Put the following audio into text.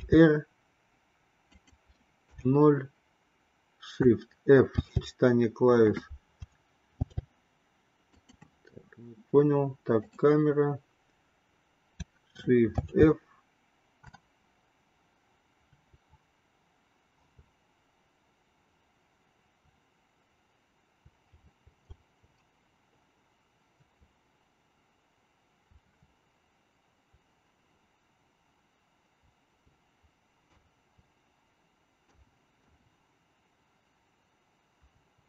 R0 Shift F сочетание клавиш. Так, не понял. Так, камера. Shift F.